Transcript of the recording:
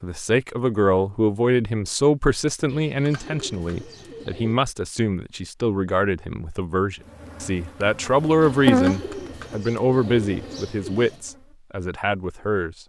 for the sake of a girl who avoided him so persistently and intentionally that he must assume that she still regarded him with aversion. See, that troubler of reason had been overbusy with his wits as it had with hers.